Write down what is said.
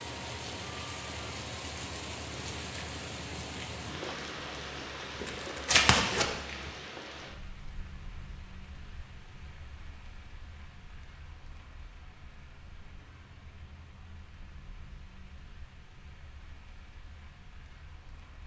(no speech)